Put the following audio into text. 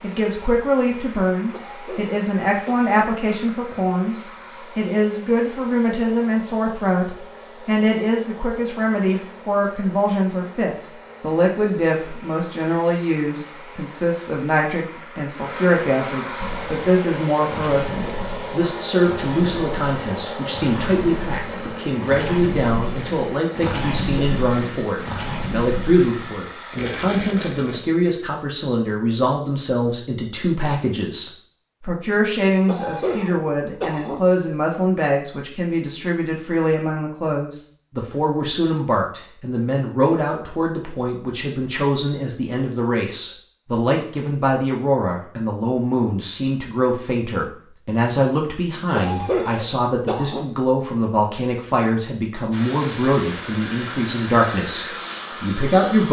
It gives quick relief to burns. It is an excellent application for corns. It is good for rheumatism and sore throat, and it is the quickest remedy for convulsions or fits. The liquid dip most generally used consists of nitric and sulfuric acids, but this is more corrosive. This served to loosen the contents, which seemed tightly packed, but came gradually down until at length they could be seen and drawn forward. Melick drew them forward, and the contents of the mysterious copper cylinder resolved themselves into 2 packages. Procure shavings of cedar wood and enclose in muslin bags which can be distributed freely among the clothes. The 4 were soon embarked, and the men rowed out toward the point which had been chosen as the end of the race. The light given by the aurora and the low moon seemed to grow fainter, and as I looked behind, I saw that the distant glow from the volcanic fires had become more brilliant in the increasing darkness. You pick out your